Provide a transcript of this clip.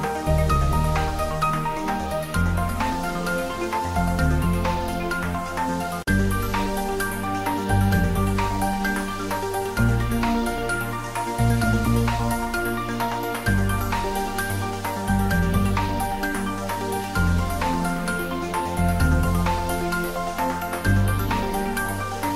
(no speech)